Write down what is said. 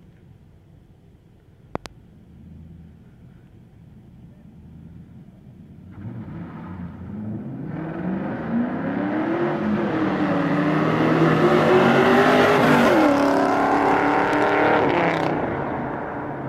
(no speech)